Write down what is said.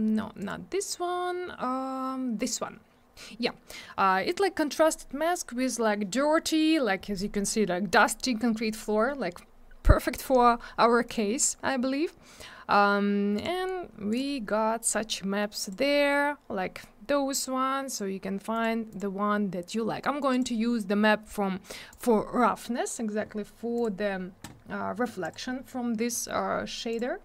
No, not this one. This one. Yeah, it's like contrasted mask with like dirty, like as you can see, like dusty concrete floor, like perfect for our case, I believe. And we got such maps there, like those ones, so you can find the one that you like. I'm going to use the map for roughness, exactly for the reflection from this shader.